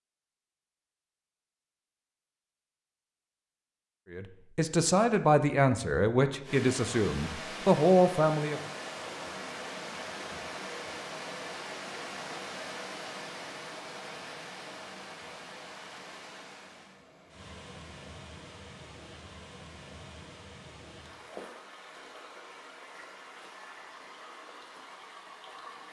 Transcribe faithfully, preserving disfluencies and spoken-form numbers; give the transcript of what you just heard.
is decided by the answer at which it is assumed the whole family of